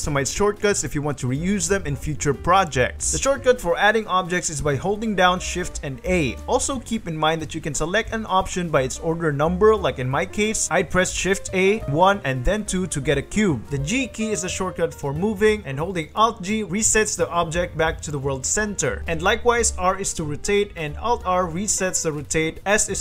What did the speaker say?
Customized shortcuts if you want to reuse them in future projects. The shortcut for adding objects is by holding down Shift and A. Also keep in mind that you can select an option by its order number, like in my case, I'd press Shift A, 1 and then 2 to get a cube. The G key is a shortcut for moving, and holding Alt G resets the object back to the world center. And likewise, R is to rotate and Alt R resets the rotate, S is